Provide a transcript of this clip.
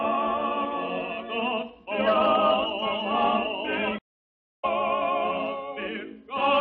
(no speech)